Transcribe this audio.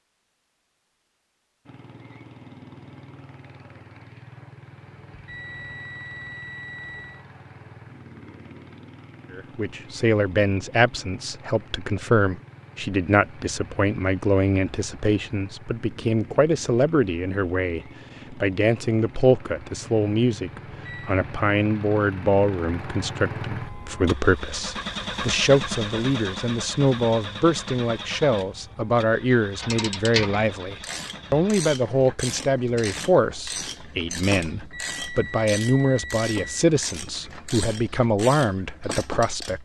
which Sailor Ben's absence helped to confirm. She did not disappoint my glowing anticipations, but became quite a celebrity in her way by dancing the polka to slow music on a pine board ballroom constructed for the purpose. The shouts of the leaders and the snowballs bursting like shells about our ears made it very lively. Only by the whole constabulary force, 8 men, but by a numerous body of citizens who had become alarmed at the prospect